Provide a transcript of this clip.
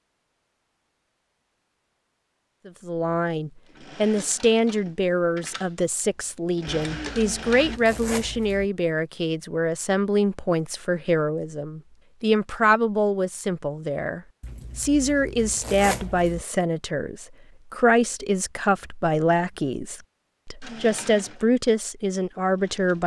of the line and the standard bearers of the 6th Legion. These great revolutionary barricades were assembling points for heroism. The improbable was simple there. Caesar is stabbed by the senators. Christ is cuffed by lackeys. Just as Brutus is an arbiter by